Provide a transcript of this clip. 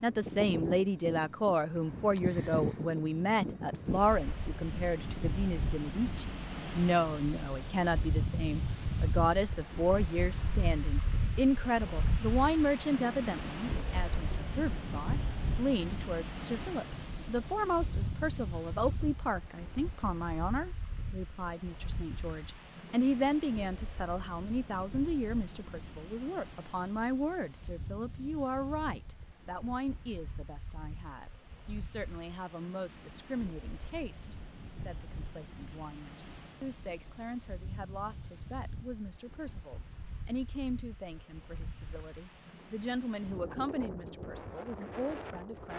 Not the same Lady Delacour whom 4 years ago, when we met at Florence, you compared to the Venus de Medici. No, it cannot be the same. A goddess of 4 years standing. Incredible. The wine merchant evidently, as Mr. Hervey thought, leaned towards Sir Philip. The foremost is Percival of Oakley Park, I think, upon my honor, replied Mr. St. George. And he then began to settle how many thousands a year Mr. Percival was worth. Upon my word, Sir Philip, you are right. That wine is the best I have. You certainly have a most discriminating taste, said the complacent wine merchant, whose sake Clarence Hervey had lost his bet was Mr. Percival's, and he came to thank him for his civility. The gentleman who accompanied Mr. Percival was an old friend of Clarence